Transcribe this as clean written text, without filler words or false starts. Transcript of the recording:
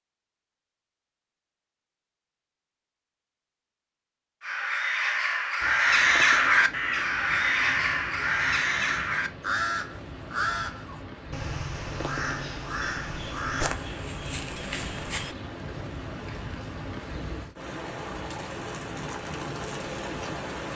(no speech)